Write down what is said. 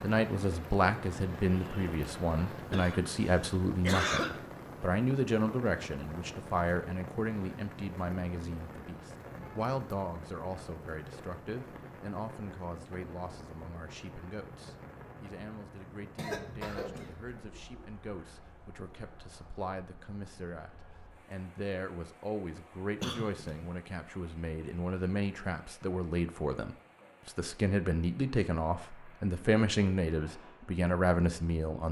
The night was as black as had been the previous one, and I could see absolutely nothing. But I knew the general direction in which to fire and accordingly emptied my magazine at the beast. Wild dogs are also very destructive and often cause great losses among our sheep and goats. These animals did a great deal of damage to the herds of sheep and goats which were kept to supply the commissariat, and there was always great rejoicing when a capture was made in one of the many traps that were laid for them. So the skin had been neatly taken off, and the famishing natives began a ravenous meal on